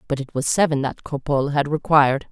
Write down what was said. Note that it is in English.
but it was 7 that Cropole had required.